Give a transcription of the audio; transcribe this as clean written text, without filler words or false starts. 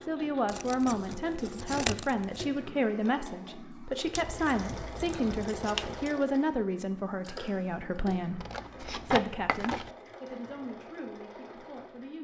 Sylvia was for a moment tempted to tell her friend that she would carry the message, but she kept silent, thinking to herself that here was another reason for her to carry out her plan. Said the captain, if it is only true, they keep a fort for the Union.